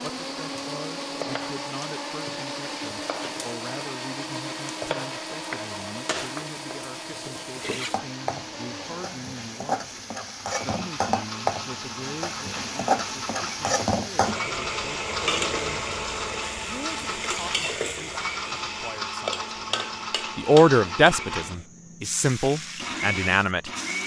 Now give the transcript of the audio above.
what the stretch was, we could not at first encrypt them, or rather we didn't have enough time to speculate on it, so we had to get our kitchen sources in with hardening and water. Then we found that the glaze was The order of despotism is simple and inanimate.